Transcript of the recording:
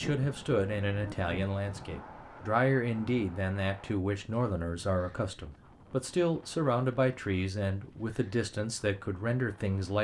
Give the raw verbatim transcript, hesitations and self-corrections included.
should have stood in an Italian landscape, drier indeed than that to which northerners are accustomed, but still surrounded by trees and with a distance that could render things light